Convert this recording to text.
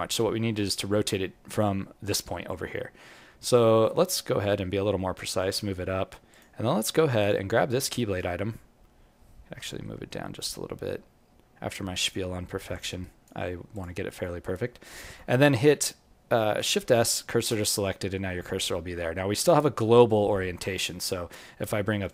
much. So what we need is to rotate it from this point over here. So let's go ahead and be a little more precise, move it up, and then let's go ahead and grab this Keyblade item. Actually move it down just a little bit. After my spiel on perfection, I want to get it fairly perfect. And then hit Shift S, cursor to selected, and now your cursor will be there. Now we still have a global orientation, so if I bring up